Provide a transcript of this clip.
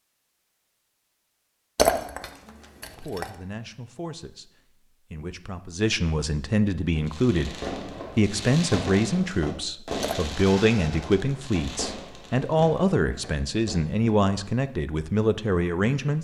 Report of the National Forces, in which proposition was intended to be included the expense of raising troops, of building and equipping fleets, and all other expenses in any wise connected with military arrangements